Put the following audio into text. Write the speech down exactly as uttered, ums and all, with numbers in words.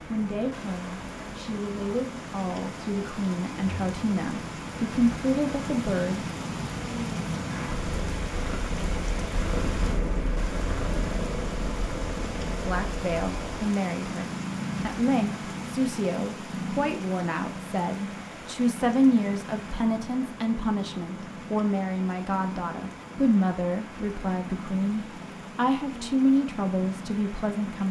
When day came, she related all to the queen and Troutina, who concluded that the bird Black Veil and married her. At length, Soussio, quite worn out, said, "Choose seven years of penitence and punishment, or marry my goddaughter." "Good mother," replied the queen, "I have too many troubles to be pleasant company.